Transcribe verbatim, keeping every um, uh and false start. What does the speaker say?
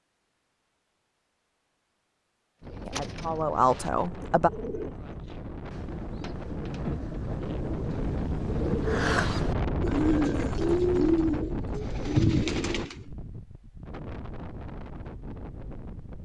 At Palo Alto, about